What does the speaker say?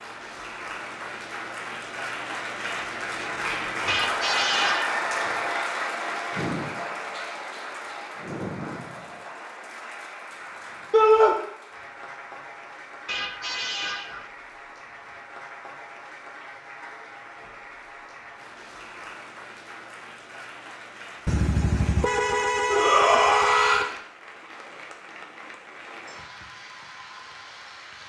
(no speech)